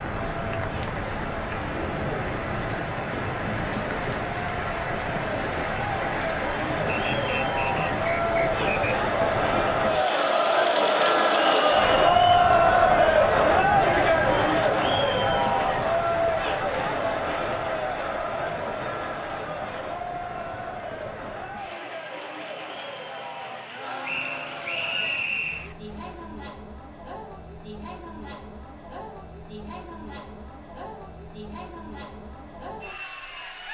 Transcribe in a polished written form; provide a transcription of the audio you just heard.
(no speech)